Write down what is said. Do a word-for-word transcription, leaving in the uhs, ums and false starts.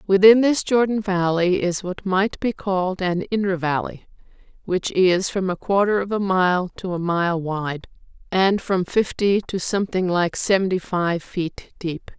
Within this Jordan Valley is what might be called an inner valley, which is from a quarter of a mile to a mile wide, and from fifty to something like seventy-five feet deep.